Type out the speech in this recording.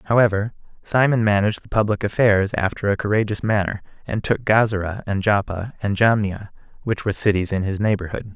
However, Simon managed the public affairs after a courageous manner, and took Gazara and Joppa and Jamnia, which were cities in his neighborhood.